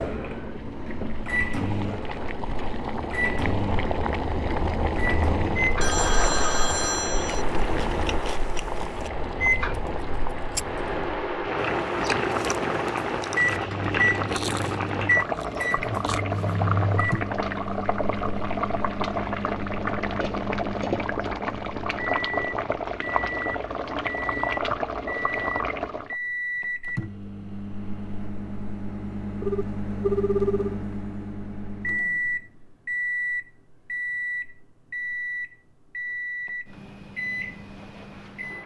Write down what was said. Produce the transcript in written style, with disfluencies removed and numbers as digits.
(no speech)